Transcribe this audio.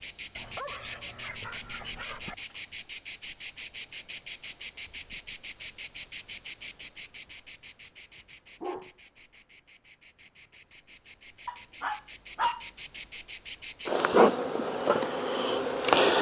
(no speech)